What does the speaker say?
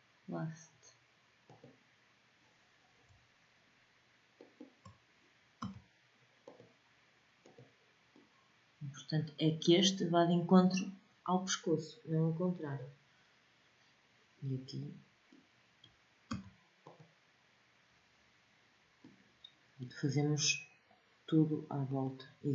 list. Portanto, é que este vai de encontro ao pescoço, não ao contrário. E aqui fazemos tudo à volta.